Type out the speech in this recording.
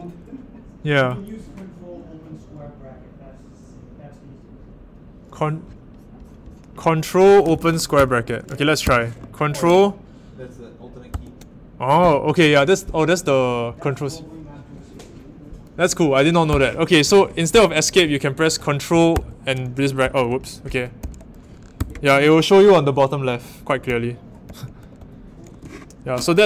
Yeah. You can use control open square bracket. That's easy. Control open square bracket. Okay, let's try. Control. That's the alternate key. Oh, okay, yeah. That's the controls. That's cool. I did not know that. Okay, so instead of escape, you can press control and this bracket. Oh, whoops. Okay. Yeah, it will show you on the bottom left quite clearly. Yeah, so that.